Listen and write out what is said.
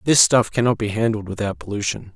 This stuff cannot be handled without pollution.